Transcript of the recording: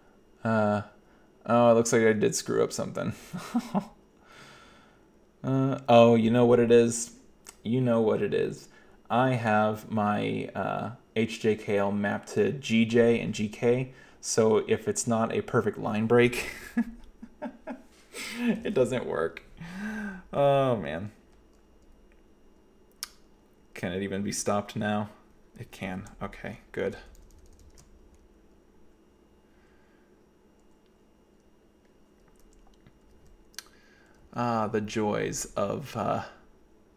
Oh, it looks like I did screw up something. Oh, you know what it is? You know what it is. I have my HJKL mapped to GJ and GK, so if it's not a perfect line break, it doesn't work. Oh, man. Can it even be stopped now? It can. Okay, good. Ah, the joys of